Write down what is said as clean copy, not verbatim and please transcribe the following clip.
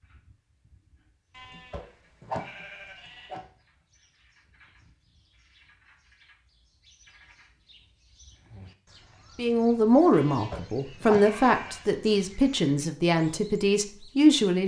Being all the more remarkable from the fact that these pigeons of the Antipodes usually